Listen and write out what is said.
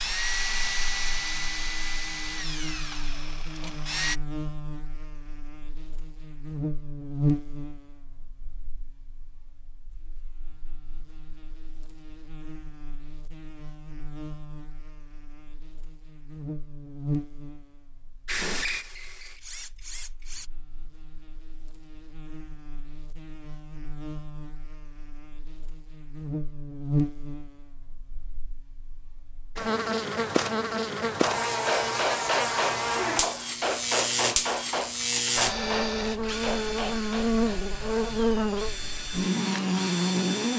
(no speech)